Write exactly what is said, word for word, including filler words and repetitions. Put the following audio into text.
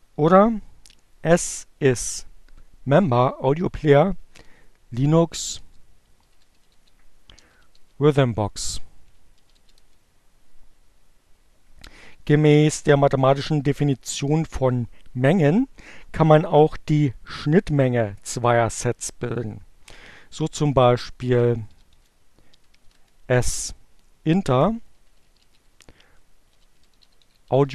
Oder S is Member Audio Player Linux Rhythmbox. Gemäß der mathematischen Definition von Mengen kann man auch die Schnittmenge zweier Sets bilden. So zum Beispiel S inter Audio